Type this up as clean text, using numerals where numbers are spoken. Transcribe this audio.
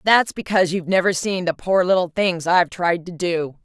That's because you've never seen the poor little things I've tried to do.